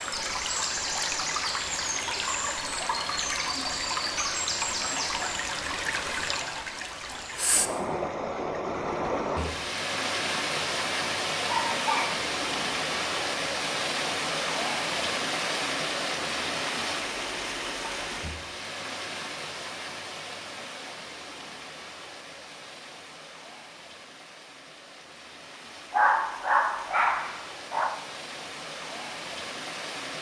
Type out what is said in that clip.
(no speech)